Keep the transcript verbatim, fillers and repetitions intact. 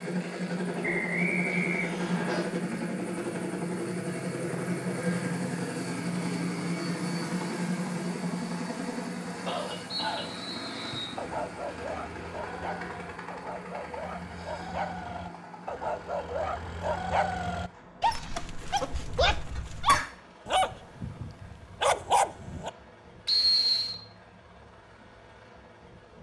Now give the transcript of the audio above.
(no speech)